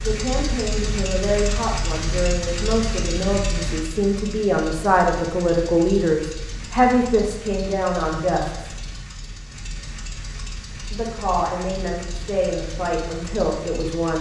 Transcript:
The campaign became a very hot one during which most of the militancy seemed to be on the side of the political leaders. Heavy fists came down on desks. The cause and made them stay in the fight until it was won.